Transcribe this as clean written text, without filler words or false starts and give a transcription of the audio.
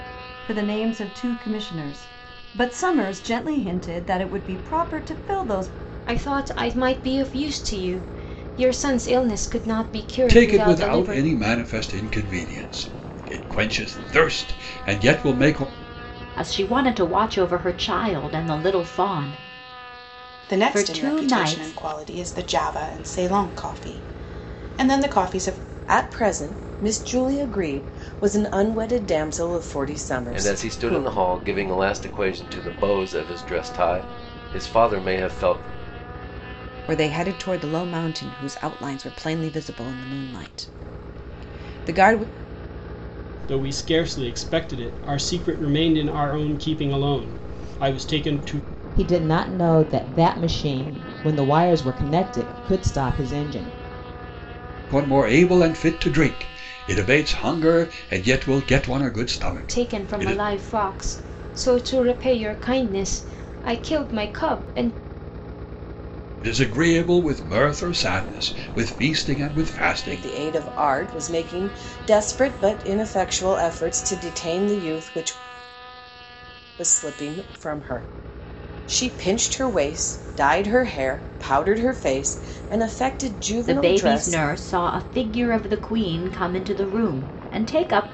for the names of 2 Commissioners; but Somers gently hinted that it would be proper to fill those. "I thought I might be of use to you. Your son's illness could not be cured. Take it without any manifest inconvenience. It quencheth thirst, and yet will make..." As she wanted to watch over her child and the little fawn. The next in reputation and quality is the Java and Ceylon coffee, and then the coffees of... At present, Miss Julia Grebe was an unwedded damsel of 40 summers. And as he stood in the hall giving a last equation to the bows of his dress tie, his father may have felt... Where they headed toward the low mountain whose outlines were plainly visible in the moonlight. The guard... Though we scarcely expected it, our secret remained in our own keeping alone. I was taken to... He did not know that that machine, when the wires were connected, could stop his engine. One more able and fit to drink. It abates hunger, and yet will get one a good stomach. Taken from a live fox. So to repay your kindness, I killed my cub, and... It is agreeable with mirth or sadness, with feasting and with fasting. With the aid of art was making desperate but ineffectual efforts to detain the youth which was slipping from her. She pinched her waist, dyed her hair, powdered her face, and affected juvenile dress. The baby's nurse saw a figure of the Queen come into the room and take up